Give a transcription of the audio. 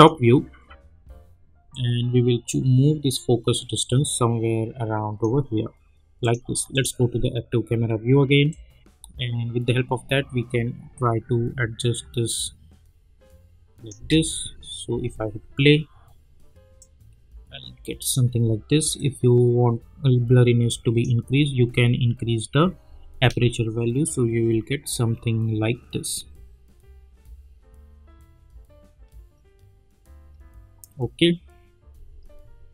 top view, and we will move this focus distance somewhere around over here like this. Let's go to the active camera view again, and with the help of that we can try to adjust this like this. So if I hit play, I'll get something like this. If you want blurriness to be increased, you can increase the aperture value, so you will get something like this. Okay,